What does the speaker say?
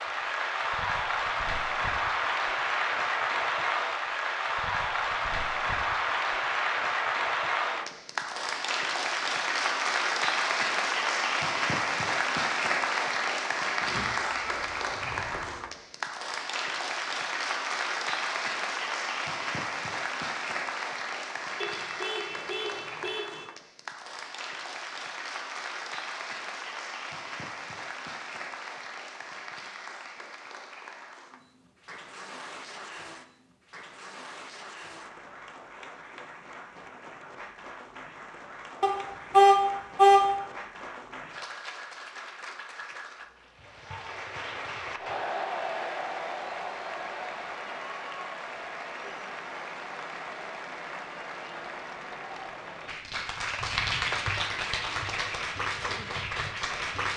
(no speech)